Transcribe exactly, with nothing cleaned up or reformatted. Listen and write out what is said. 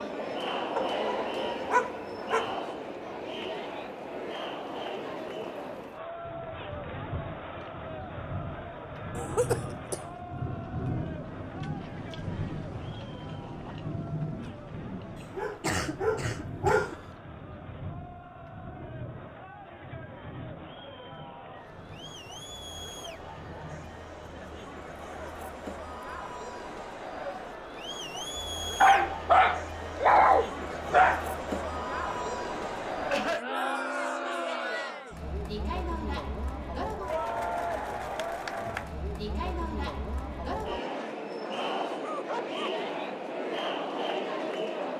(no speech)